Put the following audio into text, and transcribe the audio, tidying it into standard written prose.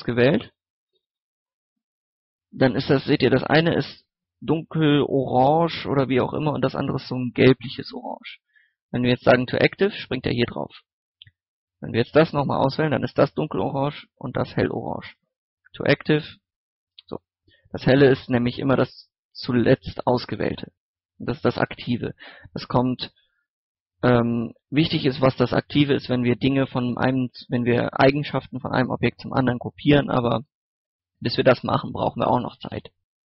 gewählt. Dann ist das, seht ihr, das eine ist dunkel-orange oder wie auch immer und das andere ist so ein gelbliches Orange. Wenn wir jetzt sagen to active, springt er hier drauf. Wenn wir jetzt das nochmal auswählen, dann ist das dunkel-orange und das hell-orange. To active. So. Das helle ist nämlich immer das zuletzt ausgewählte. Und das ist das Aktive. Das kommt, wichtig ist, was das Aktive ist, wenn wir wenn wir Eigenschaften von einem Objekt zum anderen kopieren, aber bis wir das machen, brauchen wir auch noch Zeit.